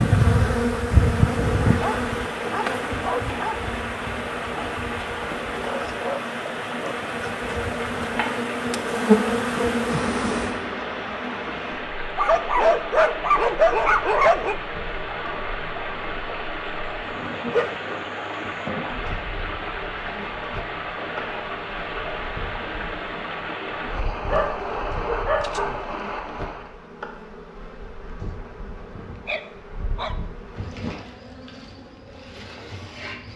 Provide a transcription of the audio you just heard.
(no speech)